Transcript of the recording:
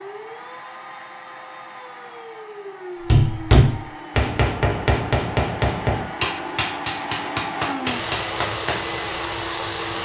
(no speech)